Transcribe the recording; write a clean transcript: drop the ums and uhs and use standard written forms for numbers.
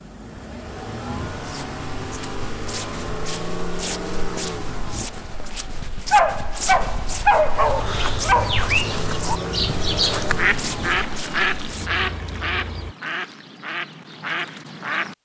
(no speech)